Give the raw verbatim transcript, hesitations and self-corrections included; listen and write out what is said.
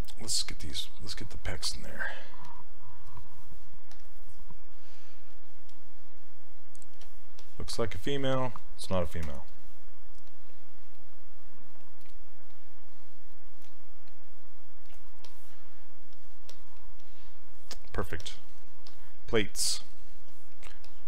let's get these, let's get the pecs in there. Looks like a female. It's not a female. Perfect. Plates.